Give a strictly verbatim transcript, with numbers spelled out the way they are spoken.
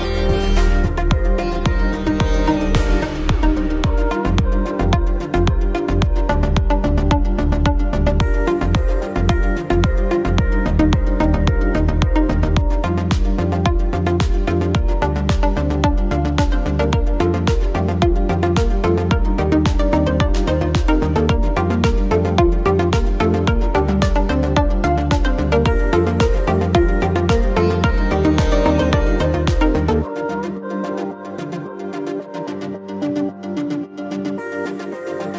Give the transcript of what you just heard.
(no speech)